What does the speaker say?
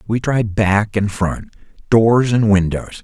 We tried back and front, doors and windows.